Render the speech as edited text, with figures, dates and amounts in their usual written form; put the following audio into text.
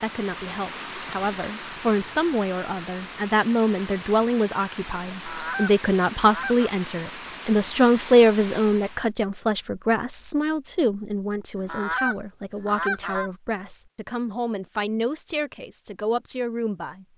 That could not be helped, however, for in some way or other, at that moment their dwelling was occupied, and they could not possibly enter it. And the strong slayer of his own that cut down flesh for grass smiled too, and went to his own tower, like a walking tower of brass, to come home and find no staircase to go up to your room by.